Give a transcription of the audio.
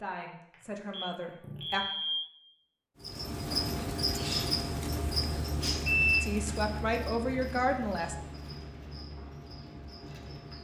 Dying, said her mother. He swept right over your garden last